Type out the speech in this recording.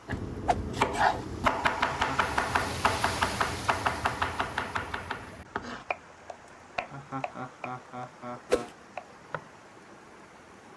(no speech)